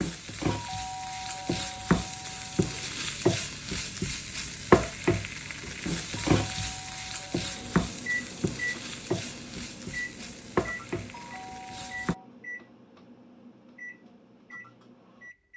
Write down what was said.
(no speech)